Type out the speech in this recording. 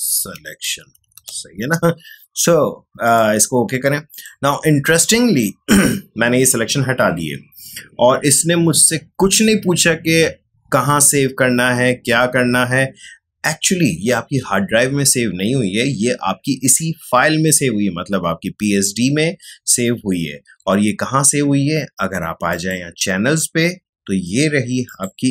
Selection, सही है ना। सो इसको ओके करें। नाउ इंटरेस्टिंगली मैंने ये सिलेक्शन हटा दिए और इसने मुझसे कुछ नहीं पूछा कि कहाँ सेव करना है, क्या करना है। एक्चुअली ये आपकी हार्ड ड्राइव में सेव नहीं हुई है, ये आपकी इसी फाइल में सेव हुई है, मतलब आपकी PSD में सेव हुई है। और ये कहाँ सेव हुई है, अगर आप आ जाए यहाँ चैनल्स पे तो ये रही आपकी